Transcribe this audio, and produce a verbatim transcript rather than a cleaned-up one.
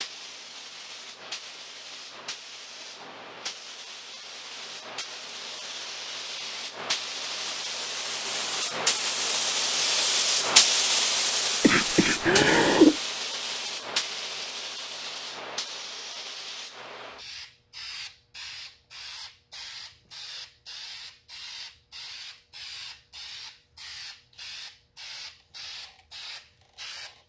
(no speech)